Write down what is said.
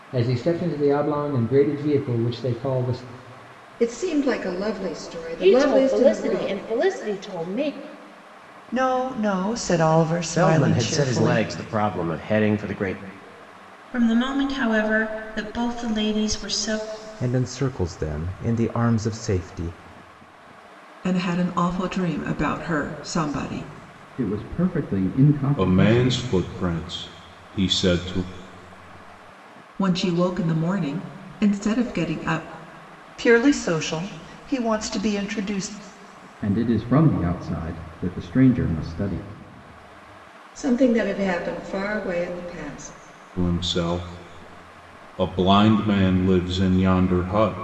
as he stepped into the oblong and braided vehicle which they called the... It seemed like a lovely story. The loveliest in the world. And Felicity told me. No, said Oliver, smiling cheerfully. Feldman had set his legs the problem of heading for the great... From the moment, however, that both the ladies were so... and encircles them in the arms of safety. And had an awful dream about her, somebody. It was perfectly incomprehensible. A man's footprints, he said to... When she woke in the morning, instead of getting up... Purely social, he wants to be introduced. And it is from the outside that the stranger must study. Something that had happened far away in the past. To himself, a blind man lives in yonder hut.